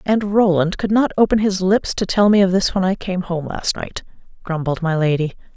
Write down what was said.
"And Roland could not open his lips to tell me of this when I came home last night," grumbled my lady.